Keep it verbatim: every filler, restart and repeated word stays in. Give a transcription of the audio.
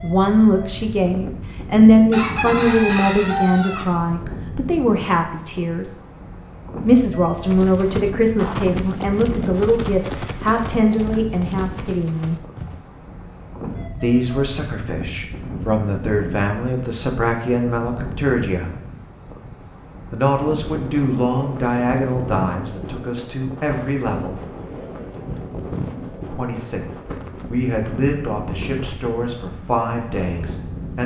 One look she gave, and then this funny little mother began to cry, but they were happy tears. Missus Ralston went over to the Christmas table and looked at the little gifts half tenderly and half pityingly. These were suckerfish from the third family of the Sabrachia and Malacopterygia. The Nautilus would do long diagonal dives that took us to every level. twenty-six. We had lived off the ship's stores for five days, and